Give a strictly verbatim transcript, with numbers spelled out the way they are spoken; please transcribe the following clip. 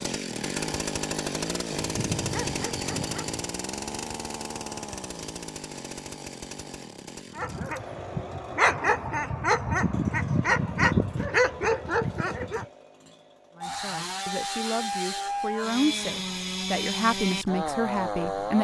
That she loved you for your own sake, that your happiness makes her happy, and that